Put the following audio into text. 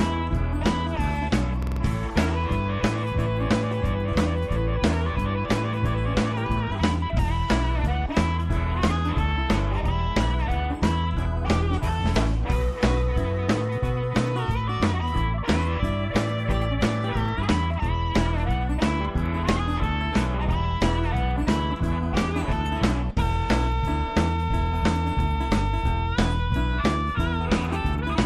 (no speech)